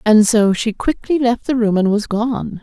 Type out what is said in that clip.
And so she quickly left the room and was gone.